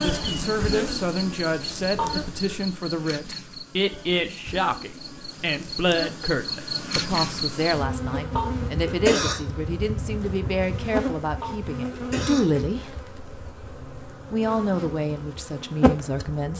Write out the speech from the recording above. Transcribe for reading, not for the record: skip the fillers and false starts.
This conservative Southern judge said of the petition for the writ, "It is shocking and blood-curdling." The Pops was there last night, and if it is a secret, he didn't seem to be very careful about keeping it. Do, Lily. We all know the way in which such meetings are commenced.